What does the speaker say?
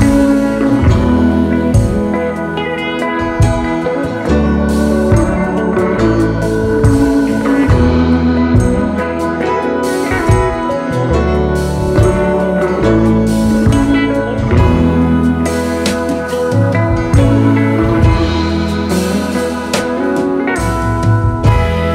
(no speech)